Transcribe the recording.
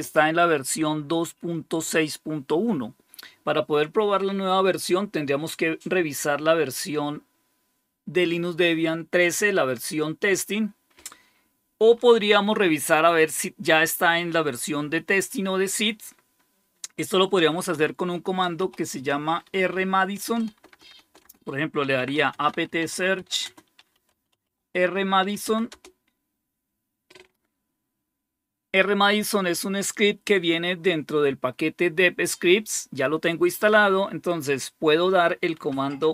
está en la versión 2.6.1. Para poder probar la nueva versión tendríamos que revisar la versión de Linux Debian 13, la versión testing, o podríamos revisar a ver si ya está en la versión de testing o de SID. Esto lo podríamos hacer con un comando que se llama rmadison. Por ejemplo, le daría apt search rmadison. rmadison es un script que viene dentro del paquete dev scripts. Ya lo tengo instalado, entonces puedo dar el comando